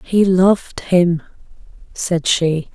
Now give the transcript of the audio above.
"He loved him," said she.